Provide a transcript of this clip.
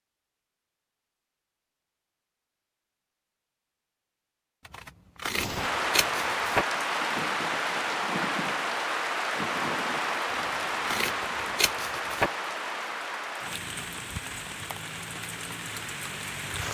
(no speech)